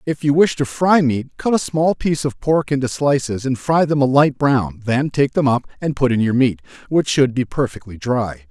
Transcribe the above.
If you wish to fry meat, cut a small piece of pork into slices and fry them a light brown, then take them up and put in your meat, which should be perfectly dry.